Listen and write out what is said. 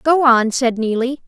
Go on, said Neely.